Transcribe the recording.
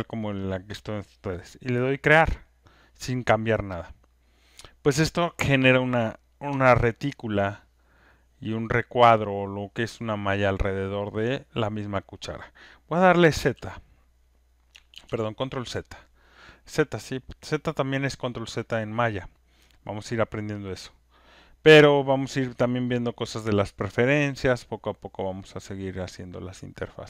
como la que están ustedes. Y le doy crear sin cambiar nada. Pues esto genera una retícula y un recuadro, o lo que es una malla alrededor de la misma cuchara. Voy a darle Z. Perdón, control Z. Z, sí. Z también es control Z en malla. Vamos a ir aprendiendo eso. Pero vamos a ir también viendo cosas de las preferencias. Poco a poco vamos a seguir haciendo las interfaces.